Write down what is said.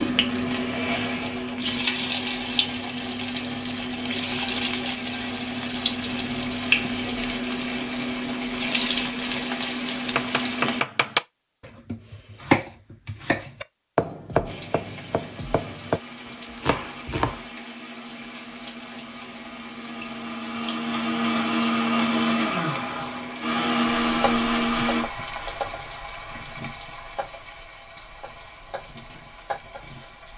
(no speech)